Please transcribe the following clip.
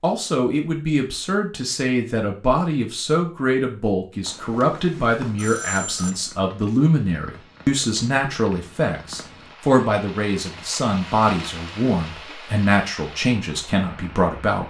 Also, it would be absurd to say that a body of so great a bulk is corrupted by the mere absence of the luminary, produces natural effects, for by the rays of the sun bodies are warmed, and natural changes cannot be brought about.